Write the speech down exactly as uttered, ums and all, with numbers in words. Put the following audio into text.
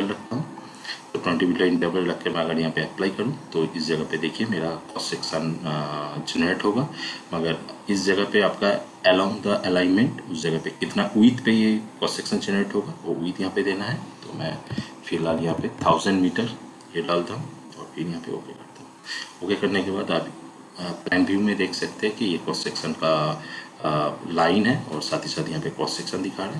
रखता हूँ। तो ट्वेंटी बिट इंटरवल रख के मैं अगर यहाँ पे अप्लाई करूँ तो इस जगह पे देखिए मेरा कॉस्ट सेक्शन जनरेट होगा, मगर इस जगह पे आपका अलोंग द अलाइनमेंट उस जगह पे कितना विथ पे ये कॉस्ट सेक्शन जनरेट होगा वो विथ यहाँ पे देना है। तो मैं फिलहाल यहाँ पे थाउजेंड मीटर ये डालता हूँ और फिर यहाँ पे ओके करता हूँ। ओके करने के बाद आप प्लान व्यू में देख सकते हैं कि ये कॉस्ट सेक्शन का लाइन है और साथ ही साथ यहाँ पे कॉस्ट सेक्शन दिखा रहा है।